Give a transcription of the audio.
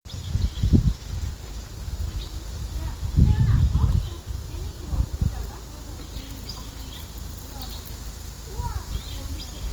(no speech)